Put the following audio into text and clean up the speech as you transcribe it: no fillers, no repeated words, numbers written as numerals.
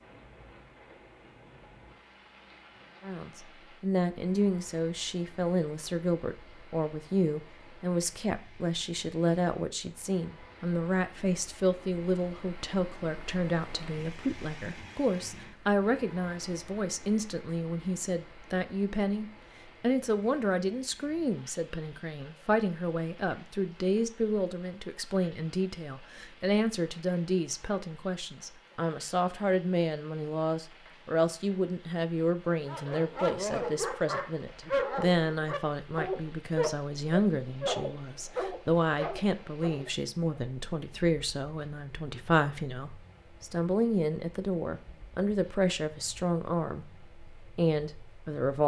Grounds, and that in doing so she fell in with Sir Gilbert, or with you, and was kept lest she should let out what she'd seen. And the rat-faced, filthy little hotel clerk turned out to be a bootlegger. Of course, I recognized his voice instantly when he said, "That you, Penny?" "And it's a wonder I didn't scream," said Penny Crane, fighting her way up through dazed bewilderment to explain in detail, in answer to Dundee's pelting questions. "I'm a soft-hearted man, Moneylaws, or else you wouldn't have your brains in their place at this present minute." Then I thought it might be because I was younger than she was, though I can't believe she's more than 23 or so, and I'm 25, you know. Stumbling in at the door, under the pressure of his strong arm, and of the revolver